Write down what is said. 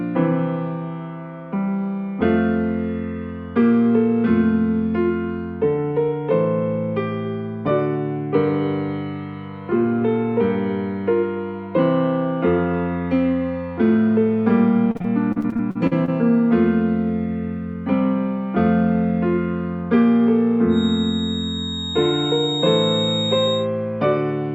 (no speech)